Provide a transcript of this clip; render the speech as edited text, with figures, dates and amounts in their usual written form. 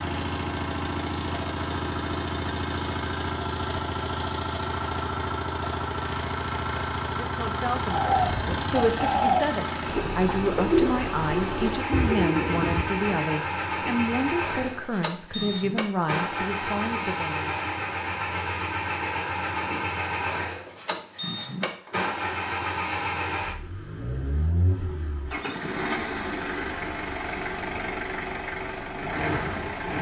Who was 67. I drew up to my eyes each of my hands one after the other, and wondered what occurrence could have given rise to the swelling of the body.